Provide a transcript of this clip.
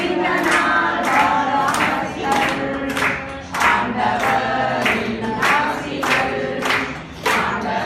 (no speech)